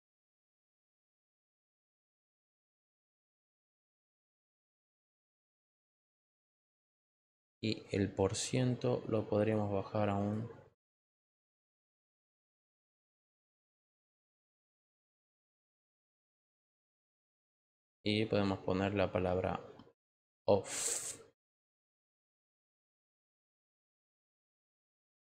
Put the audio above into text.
Y el % lo podríamos bajar a un 0,5. Y podemos poner la palabra off.